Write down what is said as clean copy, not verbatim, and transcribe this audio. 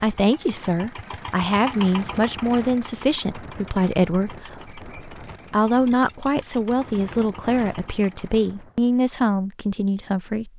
"I thank you, sir. I have means much more than sufficient," replied Edward, although not quite so wealthy as little Clara appeared to be. "In this home," continued Humphrey,